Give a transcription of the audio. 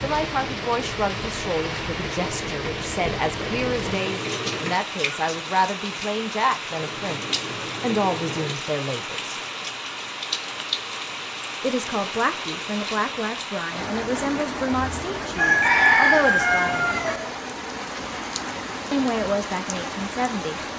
The light-hearted boy shrugged his shoulders with a gesture which said as clear as day, in that case I would rather be plain Jack than a prince, and all resumed their labors. It is called Blackheath from the black waxed rind, and it resembles Vermont state cheese, although it is flatter. Same way it was back in 1870.